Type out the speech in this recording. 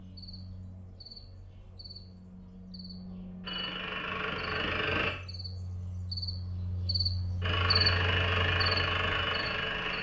(no speech)